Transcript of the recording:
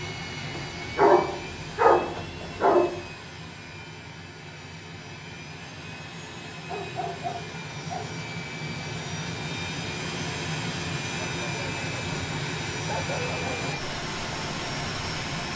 (no speech)